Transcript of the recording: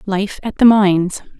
Life at the Mines.